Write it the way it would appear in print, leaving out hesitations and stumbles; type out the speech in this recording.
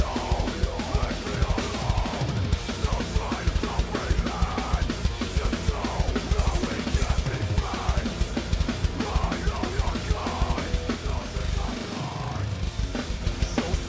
(no speech)